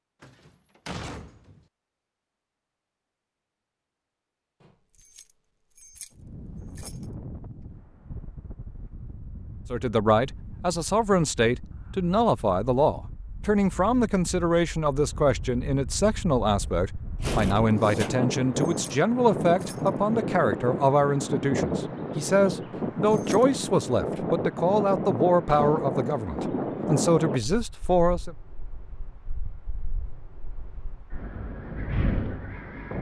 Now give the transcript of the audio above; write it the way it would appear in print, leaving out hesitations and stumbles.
asserted the right, as a sovereign state, to nullify the law. Turning from the consideration of this question in its sectional aspect, I now invite attention to its general effect upon the character of our institutions. He says, no choice was left but to call out the war power of the government, and so to resist force